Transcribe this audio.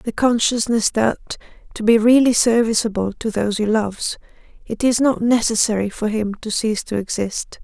the consciousness that, to be really serviceable to those he loves, it is not necessary for him to cease to exist.